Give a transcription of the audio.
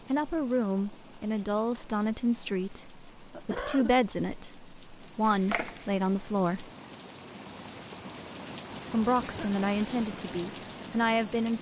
An upper room in a dull Stoniton street, with 2 beds in it, one laid on the floor. From Broxton that I intended to be, and I have been in